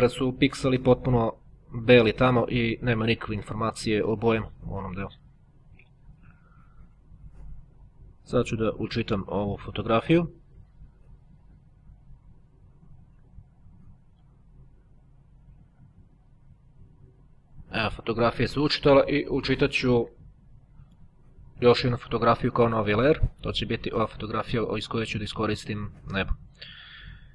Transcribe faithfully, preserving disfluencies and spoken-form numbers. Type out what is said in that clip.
da su pikseli potpuno beli tamo i nema nikakve informacije o bojama u onom delu. Sad ću da učitam ovu fotografiju. Evo, fotografije su učitala i učitat ću još jednu fotografiju kao novi layer. To će biti ova fotografija iz koje ću da iskoristim nebo.